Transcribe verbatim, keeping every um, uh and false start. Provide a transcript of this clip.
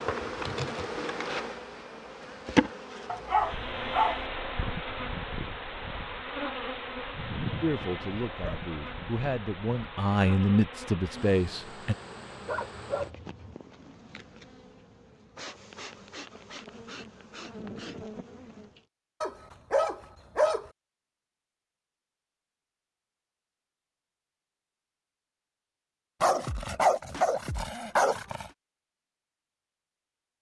Fearful to look on a brute who had but one eye in the midst of its face. And